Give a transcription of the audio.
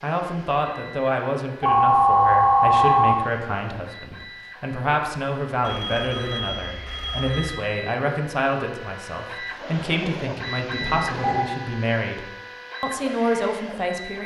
I often thought that though I wasn't good enough for her, I should make her a kind husband, and perhaps know her value better than another, and in this way I reconciled it to myself, and came to think it might be possible that we should be married. I don't see Nora's open face period.